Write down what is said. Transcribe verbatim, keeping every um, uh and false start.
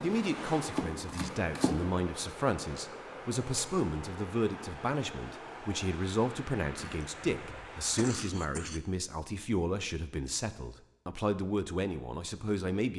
The immediate consequence of these doubts in the mind of Sir Francis was a postponement of the verdict of banishment which he had resolved to pronounce against Dick as soon as his marriage with Miss Altifiorla should have been settled. Applied the word to anyone, I suppose I may be